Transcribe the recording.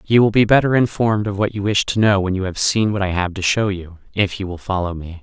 You will be better informed of what you wish to know when you have seen what I have to show you, if you will follow me.